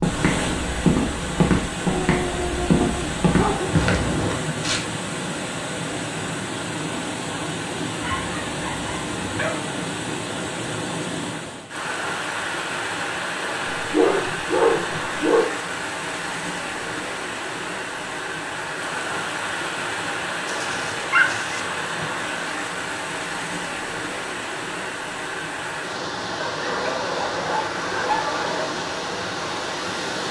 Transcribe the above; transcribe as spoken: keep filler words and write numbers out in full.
(no speech)